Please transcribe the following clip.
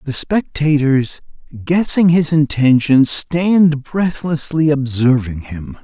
The spectators, guessing his intentions, stand breathlessly observing him.